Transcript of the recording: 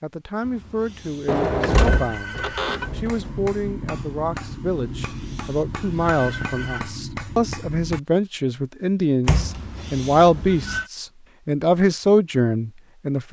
at the time referred to in Snowbound. She was boarding at the Rocks village, about 2 miles from us. He tells us of his adventures with Indians and wild beasts, and of his sojourn in the